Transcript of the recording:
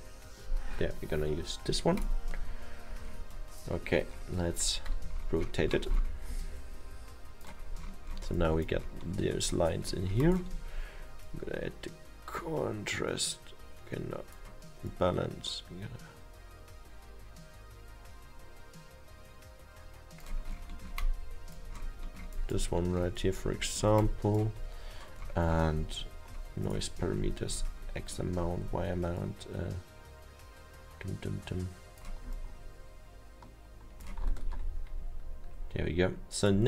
Yeah, we're gonna use this one. Okay, let's rotate it. So now we get those lines in here. I'm gonna add the contrast. Okay, now balance. We're gonna this one right here, for example, and noise parameters X amount, Y amount. There we go. So